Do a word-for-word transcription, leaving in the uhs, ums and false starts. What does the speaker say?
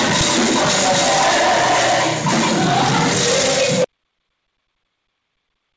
(no speech)